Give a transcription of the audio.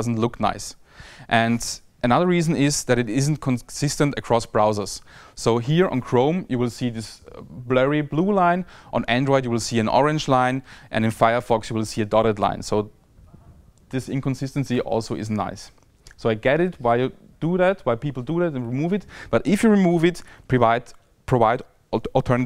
doesn't look nice. And another reason is that it isn't consistent across browsers. So here on Chrome, you will see this blurry blue line. On Android, you will see an orange line. And in Firefox, you will see a dotted line. So this inconsistency also is nice. So I get it why you do that, why people do that and remove it. But if you remove it, provide alternative